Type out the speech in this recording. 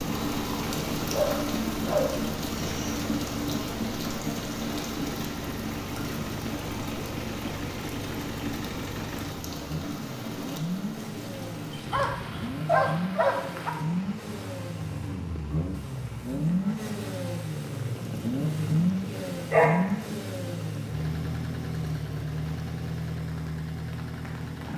(no speech)